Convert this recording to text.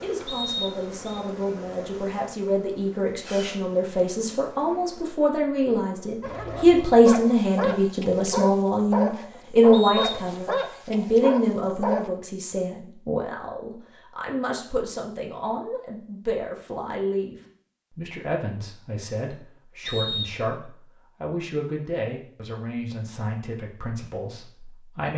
It is possible they saw the gold nudge, or perhaps he read the eager expression on their faces, for almost before they realized it, he had placed in the hand of each of them a small volume in a white cover, and bidding them open their books, he said, "Well, I must put something on that bare fly leaf." "Mr. Evans," I said, short and sharp, "I wish you a good day." It was arranged on scientific principles. I